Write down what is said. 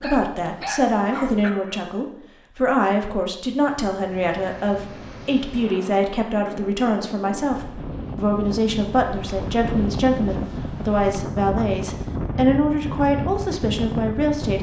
about that," said I, with an inward chuckle; for I, of course, did not tell Henriette of 8 beauties I had kept out of the returns for myself, of organization of butlers and gentlemen's gentlemen, otherwise valets, and in order to quiet all suspicion of my real state